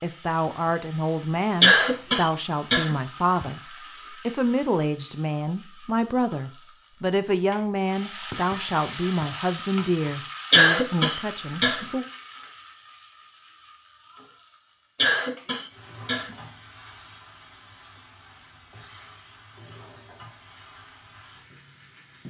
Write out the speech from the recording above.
If thou art an old man, thou shalt be my father. If a middle-aged man, my brother. But if a young man, thou shalt be my husband dear.